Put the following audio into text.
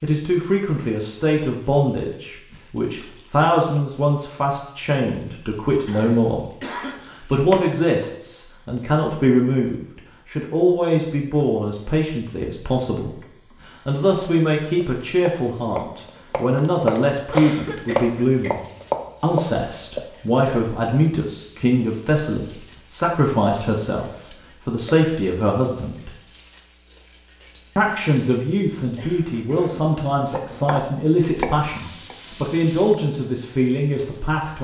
It is too frequently a state of bondage, which thousands once fast chained to quit no more. But what exists, and cannot be removed, should always be borne as patiently as possible; and thus we may keep a cheerful heart, when another less prudent would be gloomy. Alceste, wife of Admetus, king of Thessaly, sacrificed herself for the safety of her husband. The attractions of youth and beauty will sometimes excite an illicit passion, but the indulgence of this feeling is the path to